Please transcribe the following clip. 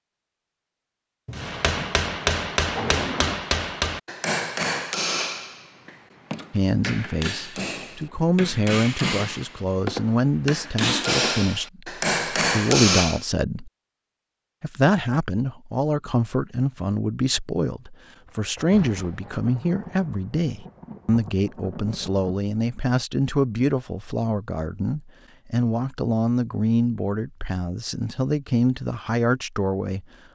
hands and face, to comb his hair and to brush his clothes, and when this task was finished, the woolly doll said, "If that happened, all our comfort and fun would be spoiled, for strangers would be coming here every day." And the gate opened slowly, and they passed into a beautiful flower garden, and walked along the green bordered paths until they came to the high arched doorway